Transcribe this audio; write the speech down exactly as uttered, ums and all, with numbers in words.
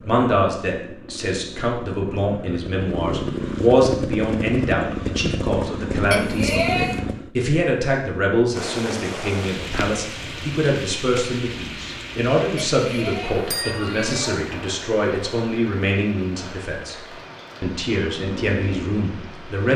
Mandat that, says Count de Vaublanc in his memoirs, was, beyond any doubt, the chief cause of the calamities of the day. If he had attacked the rebels as soon as they came near the palace, he could have dispersed them with ease. In order to subdue the court, it was necessary to destroy its only remaining means of defense. In tears in Thierry's room, the